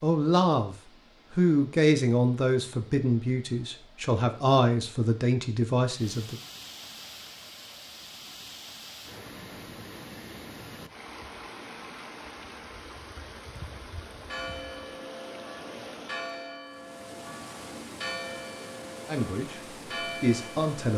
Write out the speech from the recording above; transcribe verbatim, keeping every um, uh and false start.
O love, who, gazing on those forbidden beauties, shall have eyes for the dainty devices of the... Language is untenable.